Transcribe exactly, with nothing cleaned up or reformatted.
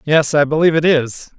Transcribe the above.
Yes, I believe it is.